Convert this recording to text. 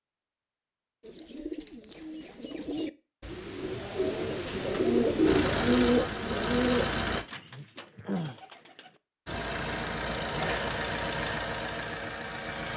(no speech)